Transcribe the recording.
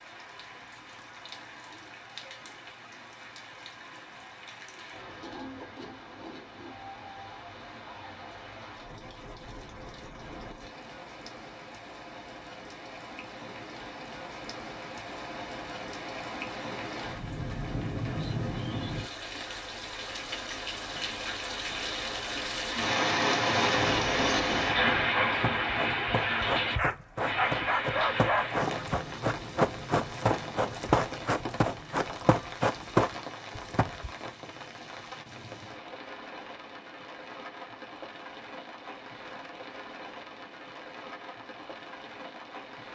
(no speech)